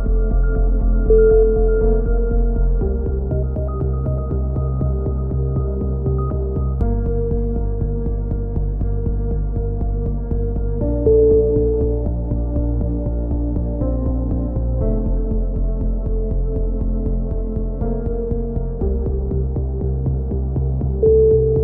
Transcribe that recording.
(no speech)